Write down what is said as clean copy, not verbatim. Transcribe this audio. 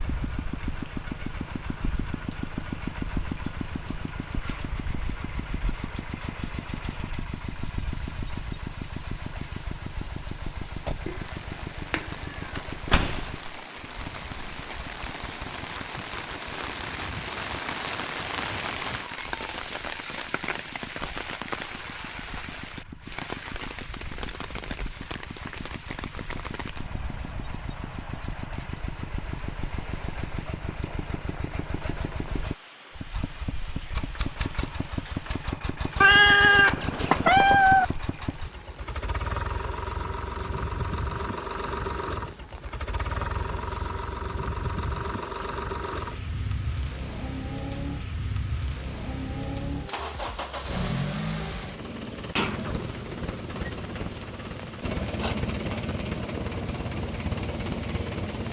(no speech)